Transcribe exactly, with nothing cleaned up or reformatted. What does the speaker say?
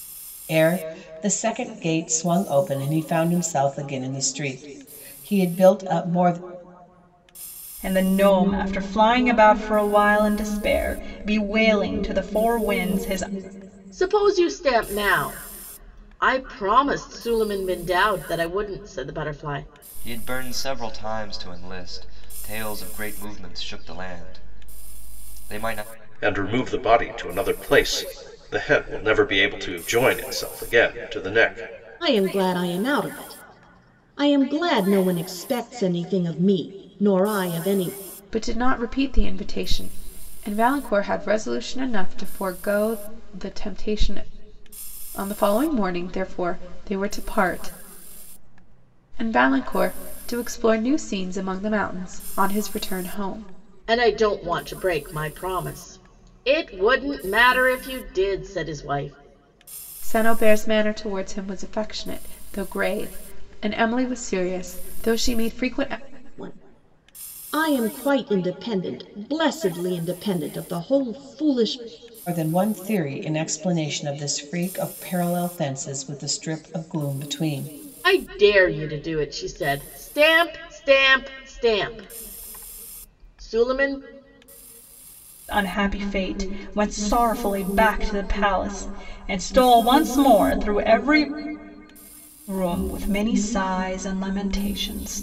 Ere the second gate swung open, and he found himself again in the street. He had built up more than... And the gnome, after flying about for a while in despair, bewailing to the four winds his... Suppose you stamp now. I promised Suleiman bin Daoud that I wouldn't, said the butterfly. He had burned several times to enlist. Tales of great movements shook the land. They might not... And remove the body to another place. The head will never be able to join itself again to the neck. I am glad I am out of it. I am glad no one expects anything of me, nor I of any... But did not repeat the invitation, and Valancourt had resolution enough to forego the temptation. On the following morning, therefore, they were to part, and Valancourt to explore new scenes among the mountains on his return home. And I don't want to break my promise. It wouldn't matter if you did, said his wife. St. Aubert's manner towards him was affectionate, though grave, and Emily was serious, though she made frequent... I am quite independent, blessedly independent of the whole foolish... More than one theory in explanation of this freak of parallel fences with a strip of gloom between. I dare you to do it, she said. Stamp, stamp, stamp. Suleiman... Unhappy fate went sorrowfully back to the palace, and stole once more through every room with many sighs and lamentations.